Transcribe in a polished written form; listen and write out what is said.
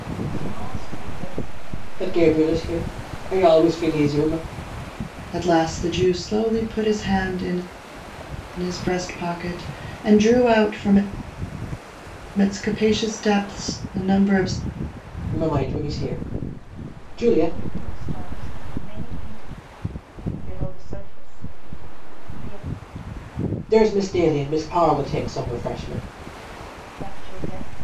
But Gabriel is here. I always feel easier, look. At last the Jew slowly put his hand in his breast pocket and drew out from its capacious depths a number of... Never mind when he's here. Julia? There's Miss Daly and Miss Power will take some refreshment.